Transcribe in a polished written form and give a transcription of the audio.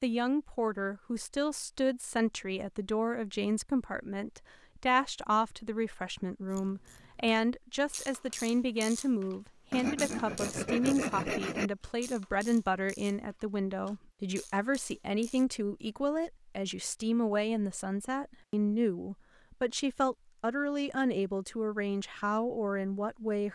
The young porter, who still stood sentry at the door of Jane's compartment, dashed off to the refreshment room, and, just as the train began to move, handed a cup of steaming coffee and a plate of bread and butter in at the window. Did you ever see anything to equal it, as you steam away in the sunset? She knew, but she felt utterly unable to arrange how or in what way